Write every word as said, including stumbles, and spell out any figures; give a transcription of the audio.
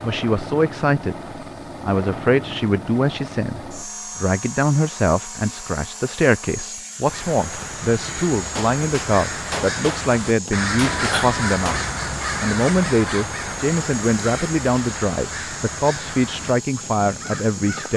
but she was so excited, I was afraid she would do as she said, drag it down herself and scratch the staircase. What's more, there's stools lying in the car that looks like they had been used to fasten them up. And a moment later, Jameson went rapidly down the drive, the Cobb's feet striking fire at every step.